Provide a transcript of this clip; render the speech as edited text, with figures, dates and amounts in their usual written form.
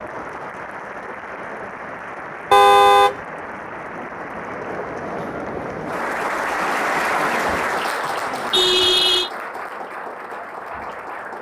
(no speech)